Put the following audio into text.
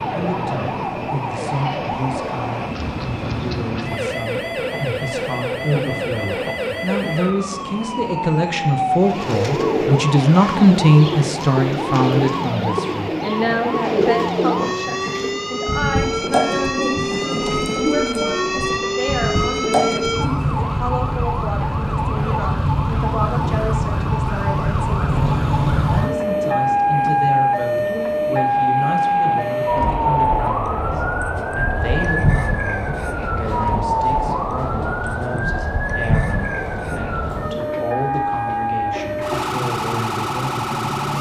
I looked up with the sun of blue sky and his heart overflowed. Now there is scarcely a collection of folklore which does not contain a story founded on this root. And now that event published, and I, were born there on the bed, a hollow full of water from the sandy rock, with a wall of jelly-stone to the side and sinks. Man is enticed into their abode, where he unites with the woman of the underground, and they look upward, where no sticks or wood to Moses, Aaron, and to all the congregation.